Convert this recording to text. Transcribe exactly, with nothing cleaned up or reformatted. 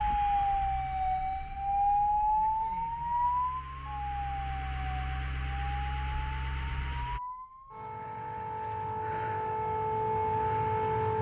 (no speech)